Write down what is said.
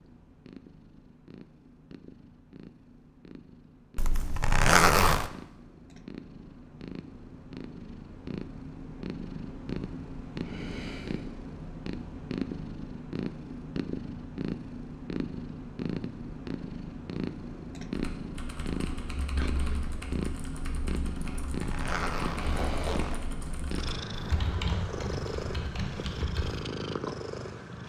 (no speech)